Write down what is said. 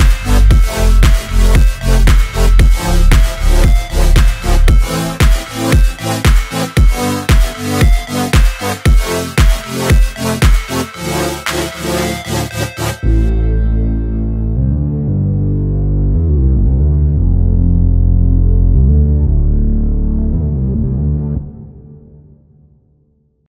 (no speech)